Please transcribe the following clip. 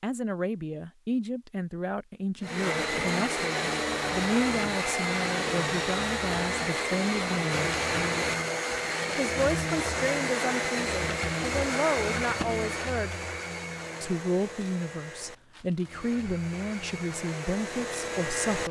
As in Arabia, Egypt, and throughout ancient Europe and elsewhere, the new god of Sumer was regarded as the friend of man. His voice when strained is unpleasing, and when low is not always heard. To rule the universe, and decreed when man should receive benefits or suffer